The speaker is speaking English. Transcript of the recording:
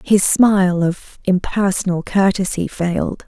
His smile of impersonal courtesy failed.